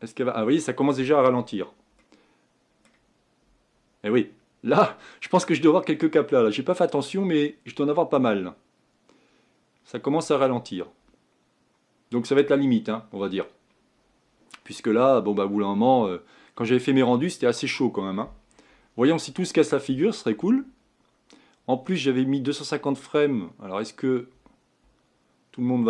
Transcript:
Est-ce qu'elle va... Ah, vous voyez, ça commence déjà à ralentir. Eh oui, là, je pense que je dois avoir quelques caps là. J'ai pas fait attention, mais je dois en avoir pas mal. Là. Ça commence à ralentir. Donc ça va être la limite, hein, on va dire. Puisque là, bon, bah, au bout d'un moment, quand j'avais fait mes rendus, c'était assez chaud quand même. Hein. Voyons si tout se casse la figure, ce serait cool. En plus, j'avais mis 250 frames. Alors, est-ce que tout le monde va...